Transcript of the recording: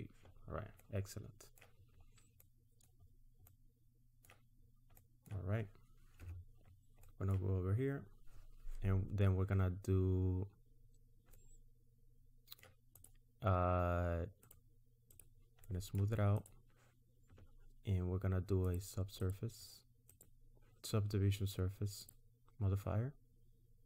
All right, excellent. All right, we're gonna go over here, and then we're gonna do I'm gonna smooth it out, and we're gonna do a subdivision surface modifier.